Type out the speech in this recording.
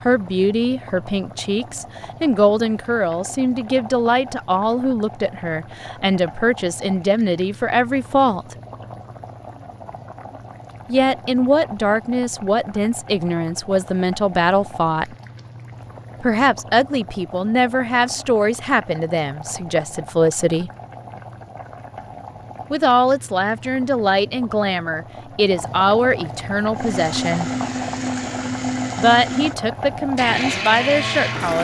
Her beauty, her pink cheeks, and golden curls seemed to give delight to all who looked at her, and to purchase indemnity for every fault. Yet, in what darkness, what dense ignorance was the mental battle fought? "Perhaps ugly people never have stories happen to them," suggested Felicity. "With all its laughter and delight and glamour, it is our eternal possession." But he took the combatants by their shirt collars